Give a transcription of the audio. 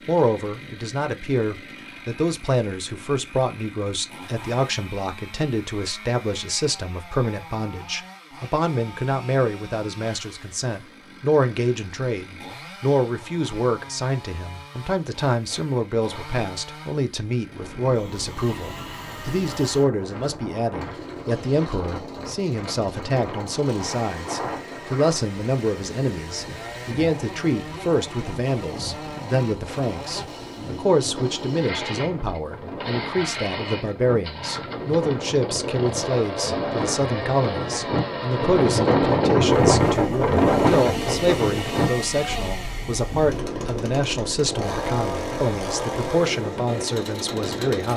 Moreover, it does not appear that those planters who first brought Negroes at the auction block intended to establish a system of permanent bondage. A bondman could not marry without his master's consent, nor engage in trade, nor refuse work assigned to him. From time to time, similar bills were passed, only to meet with royal disapproval. To these disorders it must be added that the emperor, seeing himself attacked on so many sides, to lessen the number of his enemies, began to treat first with the Vandals, then with the Franks, a course which diminished his own power and increased that of the barbarians. Northern ships carried slaves to the southern colonies, and the produce of the plantations to Europe. Still, slavery, although sectional, was a part of the national system of economy. In the colonies, the proportion of bond servants was very high.